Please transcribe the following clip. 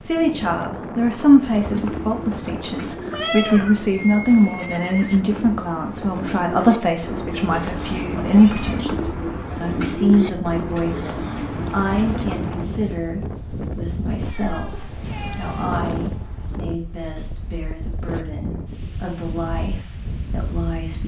Silly child, there are some faces with faultless features which would receive nothing more than an indifferent glance, while beside other faces which might have few or any potential. The scenes of my boyhood, I can consider with myself how I may best bear the burden of the life that lies